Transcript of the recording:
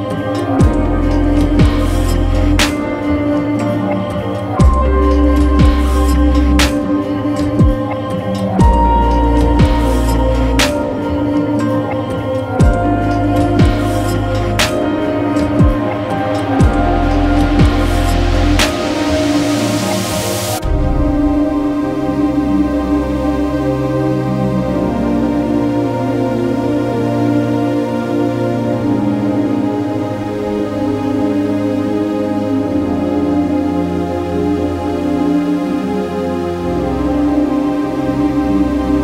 (no speech)